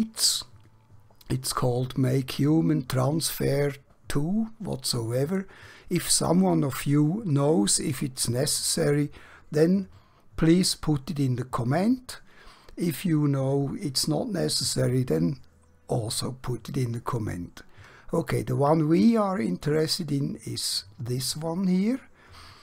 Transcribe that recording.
It's called Make Human Transfer To whatsoever. If someone of you knows if it's necessary, then please put it in the comment. If you know it's not necessary, then also put it in the comment. Okay, the one we are interested in is this one here.